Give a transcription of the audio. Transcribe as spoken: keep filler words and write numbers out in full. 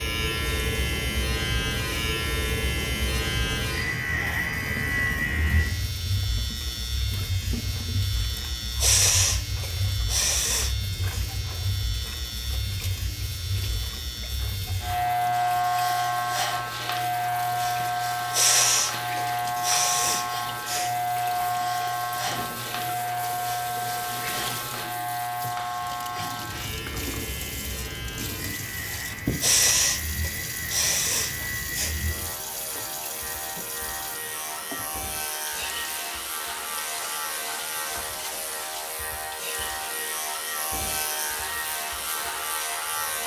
(no speech)